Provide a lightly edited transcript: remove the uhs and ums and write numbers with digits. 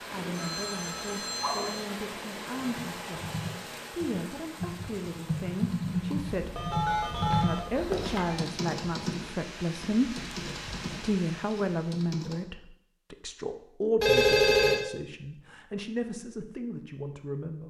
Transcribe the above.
Además de gato, solamente Here, what exactly, little thing? She said, not every child is like Master Fred, bless him. Dear, how well I remember it. Extraordinary conversation, and she never says a thing that you want to remember.